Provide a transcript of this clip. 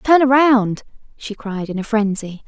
Turn around, she cried in a frenzy.